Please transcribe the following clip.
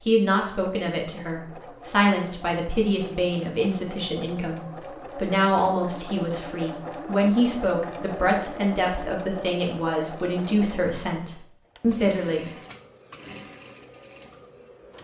He had not spoken of it to her, silenced by the piteous bane of insufficient income. But now almost he was free. When he spoke, the breadth and depth of the thing it was would induce her assent. Bitterly.